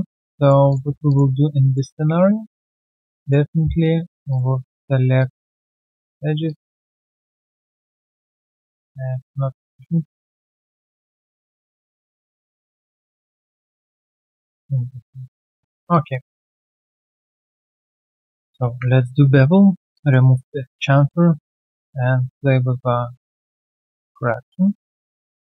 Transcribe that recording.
So what we will do in this scenario, definitely we will select edges and not okay. So let's do bevel, remove the chamfer and play with a correction.